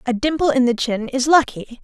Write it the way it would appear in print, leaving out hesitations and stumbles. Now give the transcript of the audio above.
A dimple in the chin is lucky.